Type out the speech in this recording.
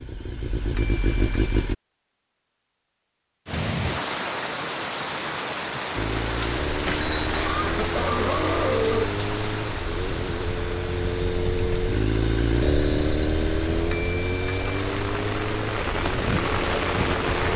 (no speech)